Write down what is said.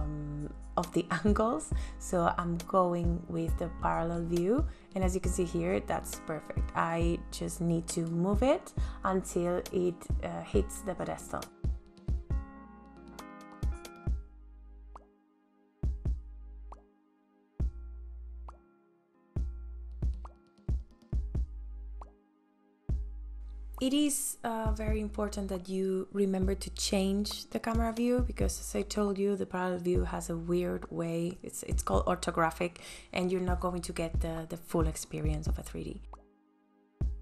the angles, so I'm going with the parallel view, and as you can see here, that's perfect. I just need to move it until it hits the pedestal. It is very important that you remember to change the camera view, because as I told you, the parallel view has a weird way. It's called orthographic, and you're not going to get the full experience of a 3D.